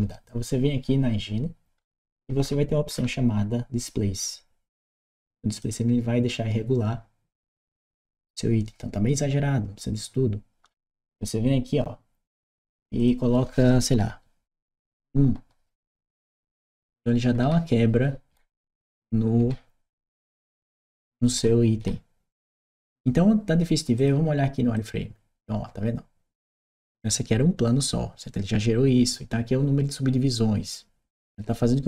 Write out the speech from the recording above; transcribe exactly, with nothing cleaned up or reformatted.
Então você vem aqui na engine e você vai ter uma opção chamada Displace. O Displace ele vai deixar irregular seu item. Então tá bem exagerado, não precisa disso tudo. Você vem aqui, ó, e coloca, sei lá, um. Então ele já dá uma quebra no, no seu item. Então tá difícil de ver, vamos olhar aqui no wireframe. Então, ó, tá vendo? Essa aqui era um plano só, certo? Ele já gerou isso. Então aqui é o número de subdivisões. Ele tá fazendo